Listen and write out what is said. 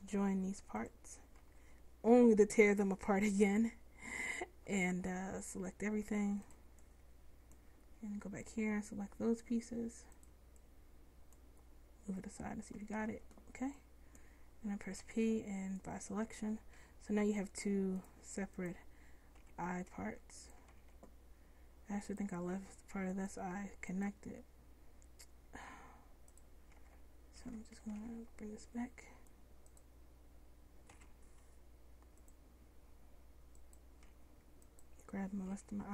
join these parts, only to tear them apart again. And select everything and go back here and select those pieces, move it aside and see if you got it. Okay, and then press P and by selection. So now you have two separate eye parts. I actually think I left part of this eye connected, so I'm just going to bring this back. Grab the rest of my